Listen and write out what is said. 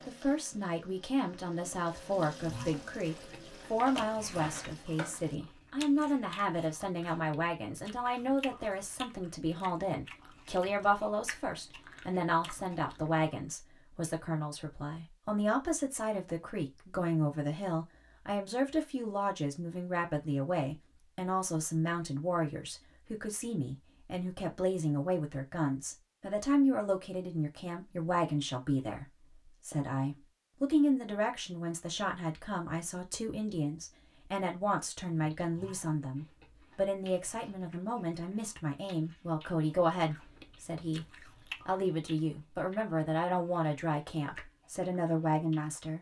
The first night we camped on the South Fork of Big Creek, 4 miles west of Hays City. I am not in the habit of sending out my wagons until I know that there is something to be hauled in. Kill your buffaloes first, and then I'll send out the wagons, was the colonel's reply. On the opposite side of the creek, going over the hill, I observed a few lodges moving rapidly away, and also some mounted warriors who could see me and who kept blazing away with their guns. By the time you are located in your camp, your wagon shall be there, said I. Looking in the direction whence the shot had come, I saw 2 Indians, and at once turned my gun loose on them. But in the excitement of the moment, I missed my aim. Well, Cody, go ahead, said he. I'll leave it to you, but remember that I don't want a dry camp, said another wagon master.